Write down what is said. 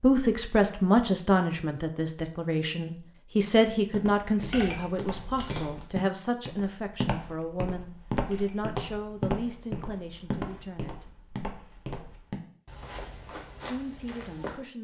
Booth expressed much astonishment at this declaration. He said he could not conceive how it was possible to have such an affection for a woman who did not show the least inclination to return it. Soon seated on cushions